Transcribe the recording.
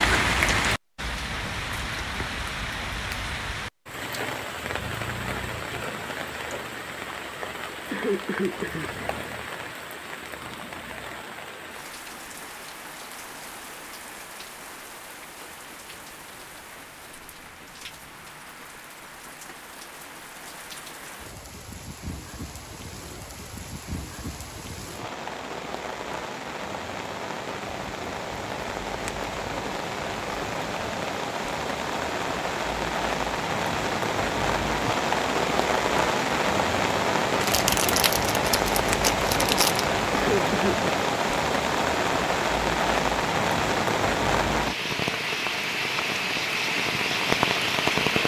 (no speech)